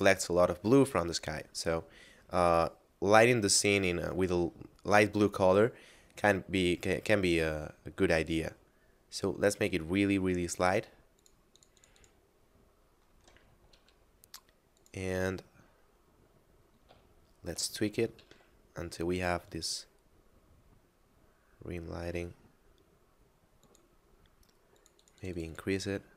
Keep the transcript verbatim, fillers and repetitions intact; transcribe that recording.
reflects a lot of blue from the sky. So uh, lighting the scene in a, with a light blue color can be can, can be a, a good idea. So let's make it really really slight, and let's tweak it until we have this rim lighting. Maybe increase it.